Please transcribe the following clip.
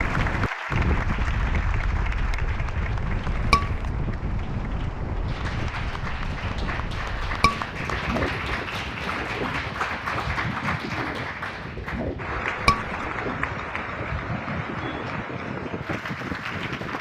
(no speech)